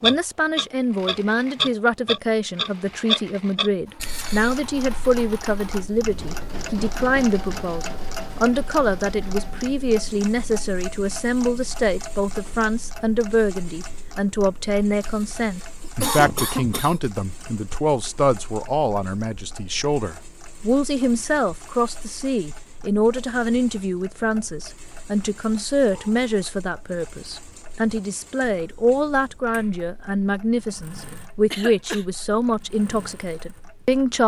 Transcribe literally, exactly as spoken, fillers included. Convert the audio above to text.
When the Spanish envoy demanded his ratification of the Treaty of Madrid, now that he had fully recovered his liberty, he declined the proposal, under colour that it was previously necessary to assemble the states both of France and of Burgundy, and to obtain their consent. In fact, the king counted them, and the twelve studs were all on Her Majesty's shoulder. Wolsey himself crossed the sea in order to have an interview with Francis, and to concert measures for that purpose, and he displayed all that grandeur and magnificence with which he was so much intoxicated. King Charles